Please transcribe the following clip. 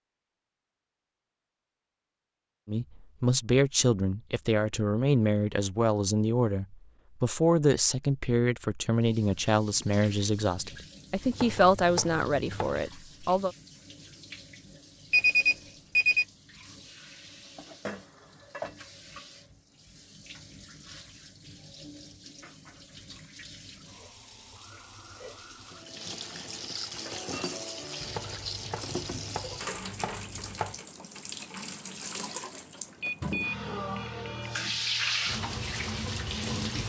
must bear children if they are to remain married as well as in the order, before the second period for terminating a childless marriage is exhausted. I think he felt I was not ready for it, although...